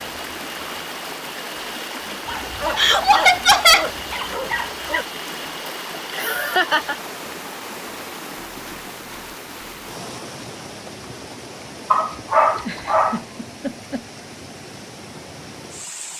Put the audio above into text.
(no speech)